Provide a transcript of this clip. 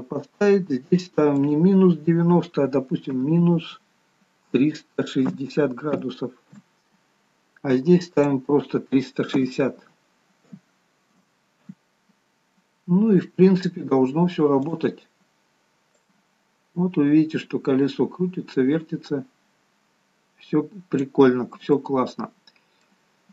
поставить. Здесь ставим не минус 90, а допустим минус 360 градусов. А здесь ставим просто 360. Ну и в принципе должно все работать. Вот вы видите, что колесо крутится, вертится. Все прикольно, все классно.